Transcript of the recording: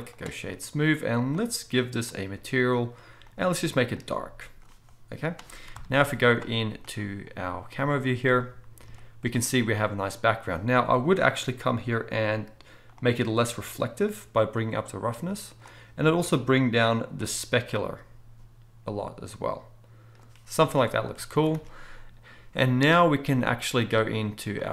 go shade smooth, and let's give this a material, and let's just make it dark. Okay, now if we go into our camera view here, we can see we have a nice background. Now I would actually come here and make it less reflective by bringing up the roughness, and it also bring down the specular a lot as well. Something like that looks cool. And now we can actually go into our